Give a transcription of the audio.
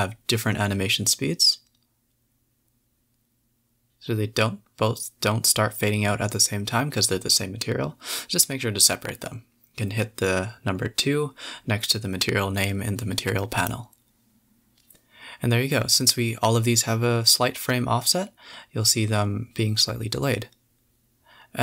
have different animation speeds. So they both don't start fading out at the same time because they're the same material. Just make sure to separate them. You can hit the number 2 next to the material name in the material panel. And there you go. Since all of these have a slight frame offset, you'll see them being slightly delayed.